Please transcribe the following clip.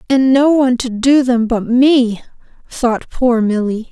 and no one to do them but me, thought poor Milly.